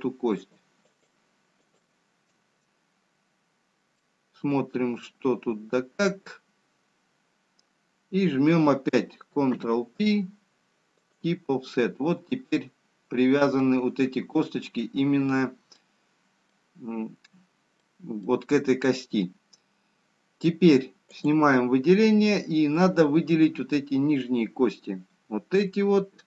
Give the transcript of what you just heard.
эту кость. Смотрим, что тут да как. И жмем опять Ctrl-P, Keep Offset. Вот теперь привязаны вот эти косточки именно вот к этой кости. Теперь снимаем выделение, и надо выделить вот эти нижние кости. Вот эти вот